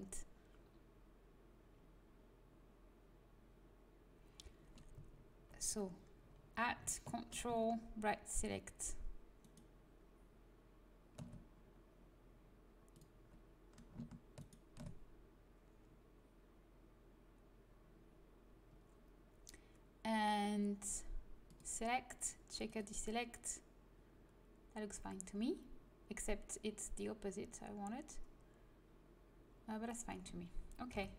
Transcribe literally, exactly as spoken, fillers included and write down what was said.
So Alt Control right select and select, checker deselect. That looks fine to me, except it's the opposite I wanted, uh, but that's fine to me. Okay,